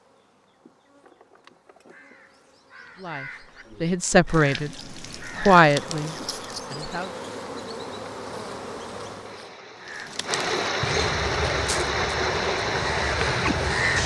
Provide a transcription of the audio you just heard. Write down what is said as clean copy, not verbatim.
Life. They had separated, quietly, and without...